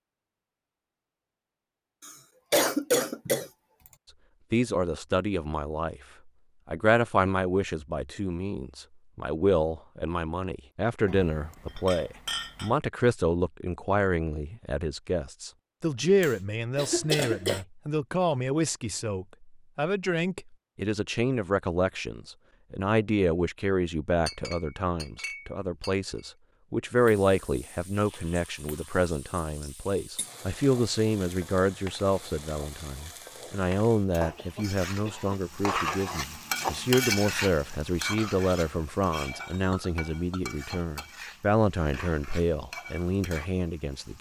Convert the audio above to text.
These are the study of my life. I gratify my wishes by two means, my will and my money. After dinner, the play. Monte Cristo looked inquiringly at his guests. They'll jeer at me and they'll sneer at me, and they'll call me a whiskey soak. Have a drink? It is a chain of recollections, an idea which carries you back to other times, to other places, which very likely have no connection with the present time and place. I feel the same as regards yourself, said Valentine, and I own that if you have no stronger proof to give me. Monsieur de Morcerf has received a letter from Franz announcing his immediate return. Valentine turned pale and leaned her hand against the